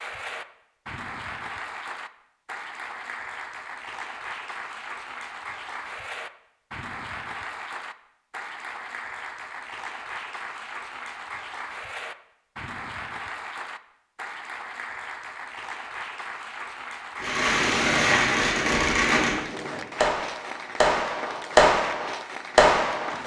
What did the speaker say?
(no speech)